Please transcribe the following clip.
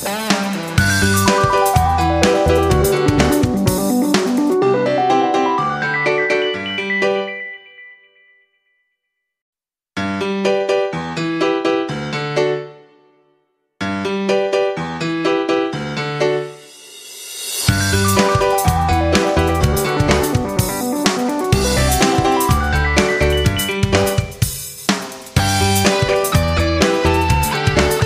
(no speech)